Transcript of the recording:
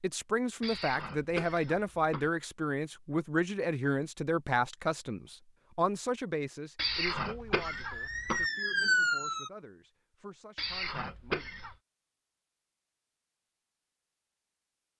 It springs from the fact that they have identified their experience with rigid adherence to their past customs. On such a basis, it is wholly logical to fear intercourse with others, for such contact might